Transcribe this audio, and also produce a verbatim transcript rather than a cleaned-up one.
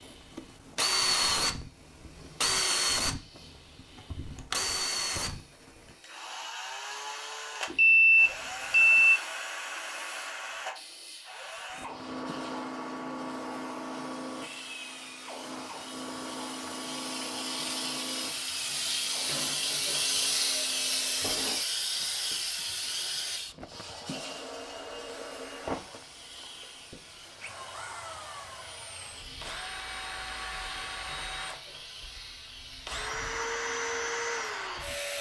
(no speech)